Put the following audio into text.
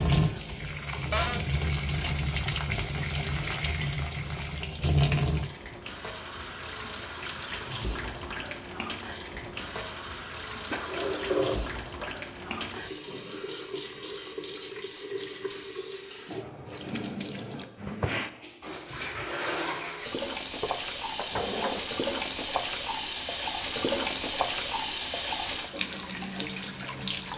(no speech)